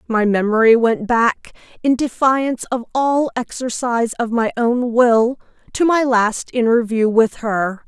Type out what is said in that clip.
My memory went back, in defiance of all exercise of my own will, to my last interview with her.